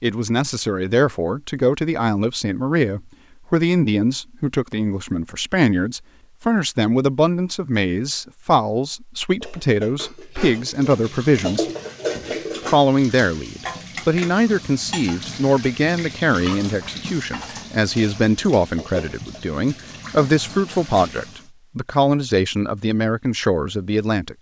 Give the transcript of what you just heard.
It was necessary, therefore, to go to the island of St. Maria, where the Indians, who took the Englishmen for Spaniards, furnished them with abundance of maize, fowls, sweet potatoes, pigs, and other provisions, following their lead. But he neither conceived nor began the carrying into execution, as he has been too often credited with doing, of this fruitful project, the colonization of the American shores of the Atlantic.